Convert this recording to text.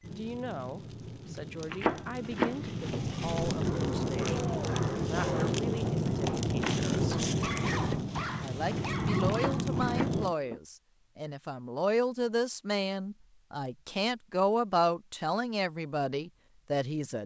Do you know, said Georgie, I begin to think it's all a hallucination, and that there really isn't any teachers. I like to be loyal to my employers, and if I'm loyal to this man, I can't go about telling everybody that he's a